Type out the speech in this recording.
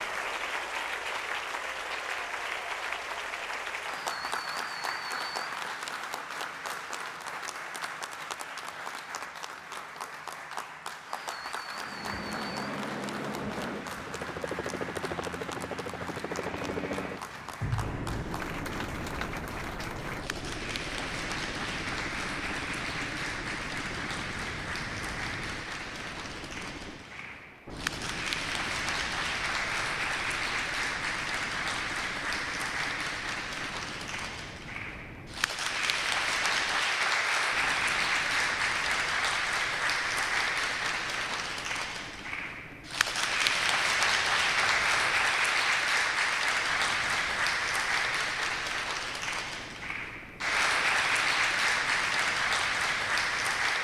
(no speech)